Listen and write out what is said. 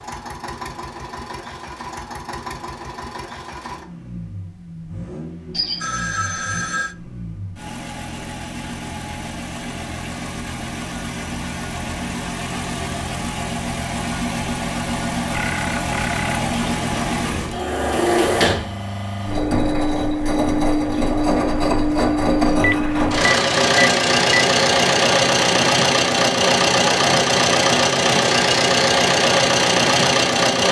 (no speech)